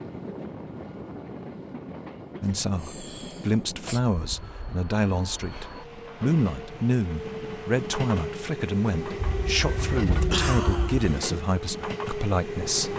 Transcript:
And so, glimpsed flowers on a day-long street. Moonlight, noon, red twilight flickered and went, shot through with the terrible giddiness of politeness.